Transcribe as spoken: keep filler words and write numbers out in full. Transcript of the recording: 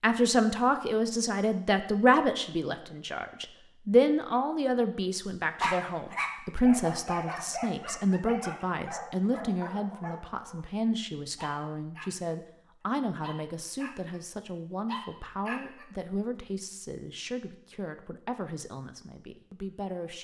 After some talk, it was decided that the rabbit should be left in charge. Then all the other beasts went back to their home. The princess thought of the snakes and the bird's advice, and lifting her head from the pots and pans she was scouring, she said, "I know how to make a soup that has such a wonderful power that whoever tastes it is sure to be cured, whatever his illness may be. It would be better if she